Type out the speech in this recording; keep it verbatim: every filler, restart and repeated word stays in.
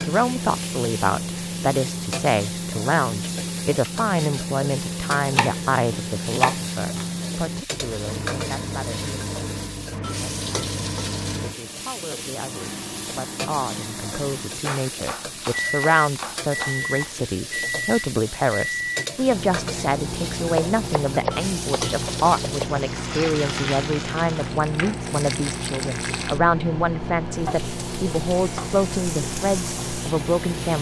To roam thoughtfully about, that is to say, to lounge, is a fine employment of time in the eyes of the philosopher, particularly when that matter which is tolerably ugly, but odd and composed of two natures, which surrounds certain great cities, notably Paris. We have just said it takes away nothing of the anguish of art which one experiences every time that one meets one of these children, around whom one fancies that he beholds floating the threads of a broken family.